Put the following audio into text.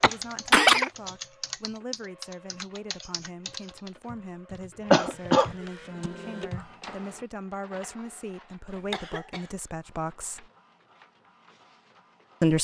It was not until 10 o'clock, when the liveried servant who waited upon him came to inform him that his dinner was served in an adjoining chamber, that Mr. Dunbar rose from his seat and put away the book in the dispatch box.